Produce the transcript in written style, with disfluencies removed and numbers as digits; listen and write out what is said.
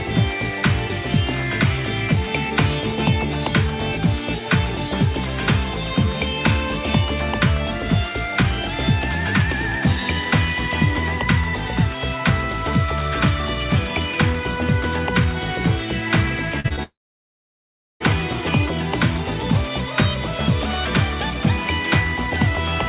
(no speech)